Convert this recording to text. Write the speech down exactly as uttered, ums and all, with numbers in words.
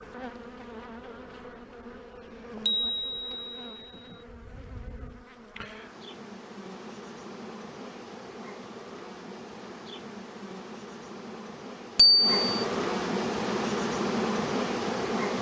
(no speech)